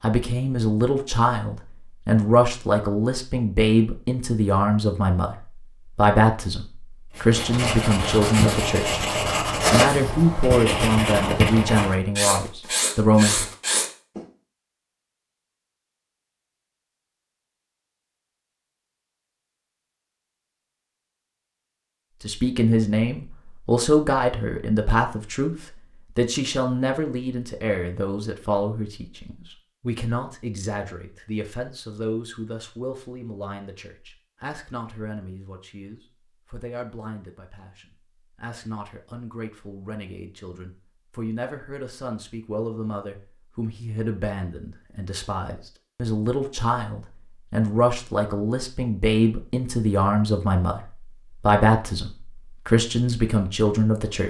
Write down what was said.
I became as a little child and rushed like a lisping babe into the arms of my mother. By baptism, Christians become children of the Church, no matter who pours from them the regenerating waters. The Roman to speak in his name will so guide her in the path of truth that she shall never lead into error those that follow her teachings. We cannot exaggerate the offense of those who thus willfully malign the Church. Ask not her enemies what she is, for they are blinded by passion. Ask not her ungrateful renegade children, for you never heard a son speak well of the mother whom he had abandoned and despised. As a little child, and rushed like a lisping babe into the arms of my mother. By baptism, Christians become children of the Church.